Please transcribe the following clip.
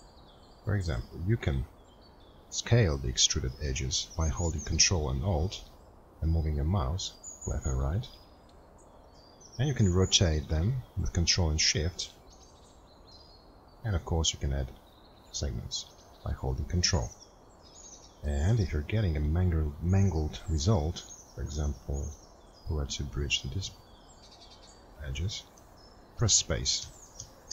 For example, you can scale the extruded edges by holding Ctrl and Alt and moving your mouse left and right. And you can rotate them with Ctrl and Shift. And of course you can add segments by holding Ctrl. And if you're getting a mangled result, for example, where to bridge these edges, press space